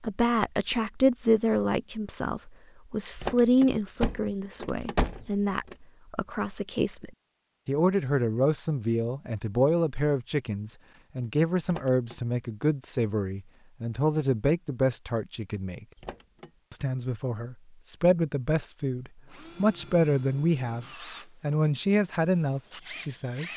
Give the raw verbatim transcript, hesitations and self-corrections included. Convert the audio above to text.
A bat, attracted thither like himself, was flitting and flickering this way and that across the casement. He ordered her to roast some veal, and to boil a pair of chickens, and gave her some herbs to make a good savoury, and told her to bake the best tart she could make. Stands before her, spread with the best food, much better than we have, and when she has had enough, she says,